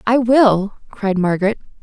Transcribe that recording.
"I will," cried Margaret.